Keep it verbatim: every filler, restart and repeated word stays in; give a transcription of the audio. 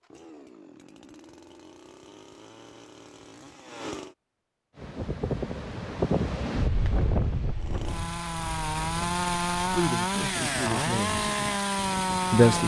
Dance